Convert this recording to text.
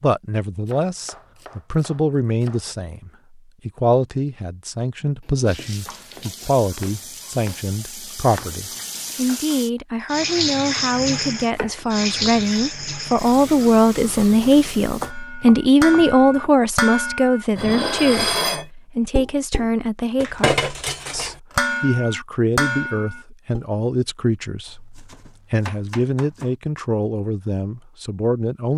But nevertheless, the principle remained the same. Equality had sanctioned possession. Equality sanctioned property. Indeed, I hardly know how we could get as far as Reading, for all the world is in the hayfield, and even the old horse must go thither too, and take his turn at the haycart. He has created the earth and all its creatures, and has given it a control over them subordinate only